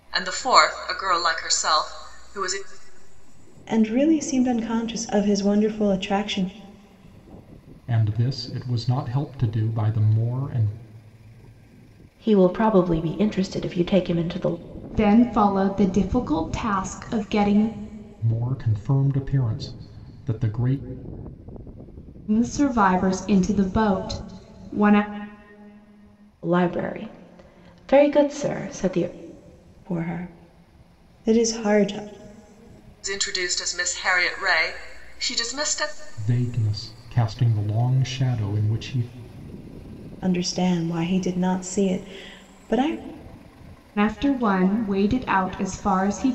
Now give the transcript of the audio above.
And the fourth, a girl like herself, who was... and really seemed unconscious of his wonderful attraction. And this it was not helped to do by the more and... He will probably be interested if you take him into the... Then followed the difficult task of getting... more confirmed appearance that the great... the survivors into the boat. Library. Very good, sir, said the... for her. It is hard to... was introduced as Miss Harriet Ray. She dismissed it. Vagueness, casting the long shadow in which he... understand why he did not see it, but after one waded out as far as he